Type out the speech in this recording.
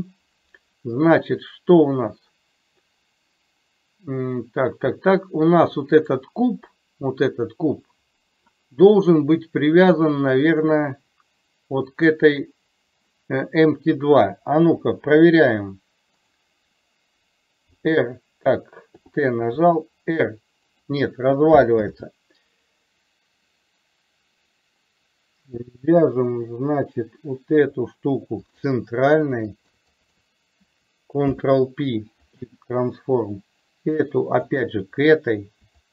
Значит, что у нас? Так. У нас вот этот куб должен быть привязан, наверное, вот к этой empty2. А ну-ка, проверяем. R, так, T нажал, R. Нет, разваливается. Вяжем, значит, вот эту штуку к центральной. Ctrl-P, Transform. Эту опять же к этой.